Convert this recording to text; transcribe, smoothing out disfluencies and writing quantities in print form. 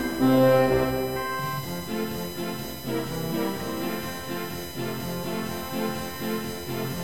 (no speech)